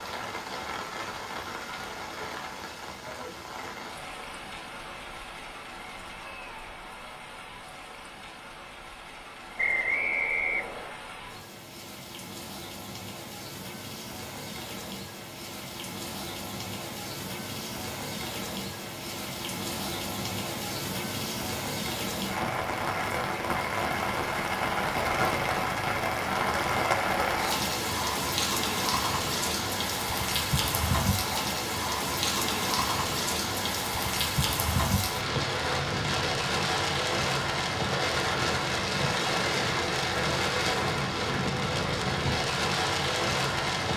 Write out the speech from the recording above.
(no speech)